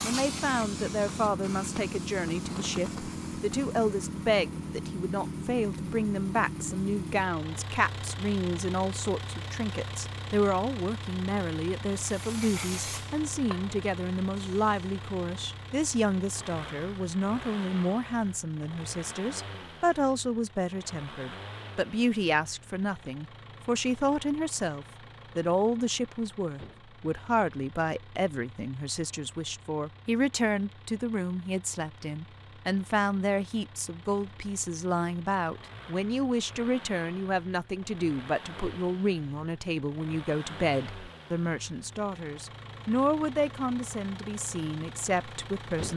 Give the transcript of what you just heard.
When they found that their father must take a journey to the ship, the two eldest begged that he would not fail to bring them back some new gowns, caps, rings, and all sorts of trinkets. They were all working merrily at their several duties and singing together in the most lively chorus. This youngest daughter was not only more handsome than her sisters, but also was better tempered. But Beauty asked for nothing, for she thought in herself that all the ship was worth would hardly buy everything her sisters wished for. He returned to the room he had slept in, and found there heaps of gold pieces lying about. When you wish to return, you have nothing to do but to put your ring on a table when you go to bed, the merchant's daughters, nor would they condescend to be seen except with persons